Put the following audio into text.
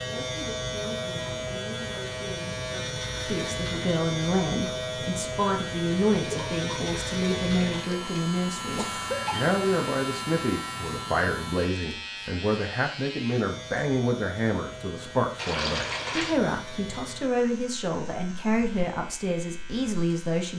Fierce little girl in the land, in spite of the annoyance of being forced to leave the merry group in the nursery. Now we are by the smithy, where the fire is blazing, and where the half-naked men are banging with their hammers till the sparks fly back. Pick her up, he tossed her over his shoulder and carried her upstairs as easily as though she